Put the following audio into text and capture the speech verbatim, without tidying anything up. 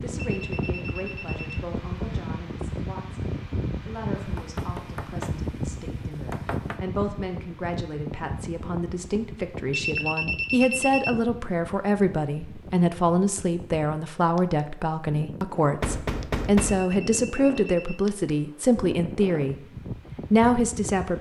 This arrangement gave great pleasure to both Uncle John and Missus Watson, the latter of whom was often present at the state dinner, and both men congratulated Patsy upon the distinct victory she had won. He had said a little prayer for everybody, and had fallen asleep there on the flower-decked balcony, a quartz, and so had disapproved of their publicity simply in theory. Now his disapprobation